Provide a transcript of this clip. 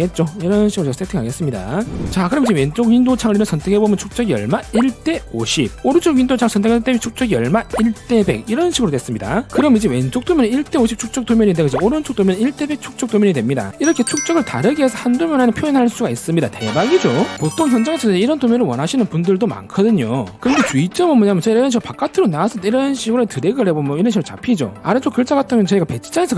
겠죠. 이런 식으로 세팅하겠습니다. 자, 그럼 이제 왼쪽 윈도우 창을 선택해보면 축적이 얼마? 1:50. 오른쪽 윈도우 창 선택할 때 축적이 얼마? 1:100. 이런 식으로 됐습니다. 그럼 이제 왼쪽 도면 1:50 축적 도면인데 그죠? 오른쪽 도면 1:100 축적 도면이 됩니다. 이렇게 축적을 다르게 해서 한 도면 안에 표현할 수가 있습니다. 대박이죠? 보통 현장에서 이런 도면을 원하시는 분들도 많거든요. 그런데 주의점은 뭐냐면 제가 이런 식으로 바깥으로 나와서 이런 식으로 드래그를 해보면 이런 식으로 잡히죠. 아래쪽 글자 같은 경우는 저희가 배치장에서